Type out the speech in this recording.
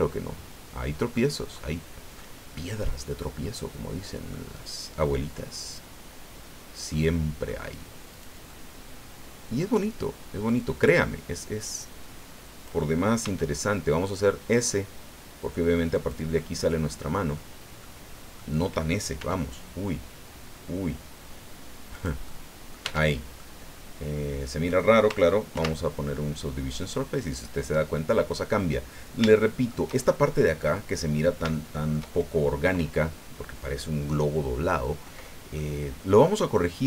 Claro que no. Hay tropiezos, hay piedras de tropiezo, como dicen las abuelitas. Siempre hay. Y es bonito, créame, es por demás interesante. Vamos a hacer S, porque obviamente a partir de aquí sale nuestra mano. No tan S, vamos. Uy. Ahí. Se mira raro, claro. Vamos a poner un Subdivision Surface y si usted se da cuenta la cosa cambia. Le repito, esta parte de acá que se mira tan poco orgánica, porque parece un globo doblado, lo vamos a corregir